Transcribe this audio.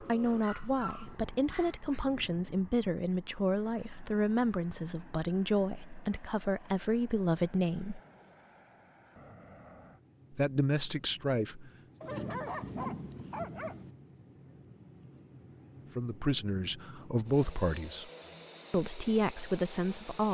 I know not why, but infinite compunctions embitter in mature life the remembrances of budding joy, and cover every beloved name. That domestic strife from the prisoners of both parties filled TX with a sense of awe